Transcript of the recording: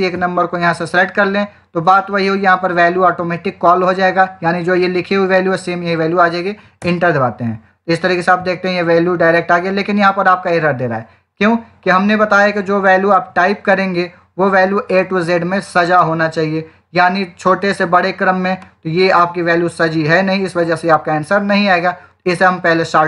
एक नंबर को यहाँ से सेलेक्ट कर लें तो बात वही होगी, यहाँ पर वैल्यू ऑटोमेटिक कॉल हो जाएगा, यानी जो ये लिखी हुई वैल्यू है सेम यही वैल्यू आ जाएगी। इंटर दबाते हैं इस तरीके से आप देखते हैं ये वैल्यू डायरेक्ट आ गया, लेकिन यहाँ पर आपका एरर दे रहा है। क्यों कि हमने बताया कि जो वैल्यू आप टाइप करेंगे वो वैल्यू A to Z में सजा होना चाहिए, यानी छोटे से बड़े क्रम में, तो ये आपकी वैल्यू सजी है नहीं, इस वजह से आपका आंसर नहीं आएगा। इसे हम पहले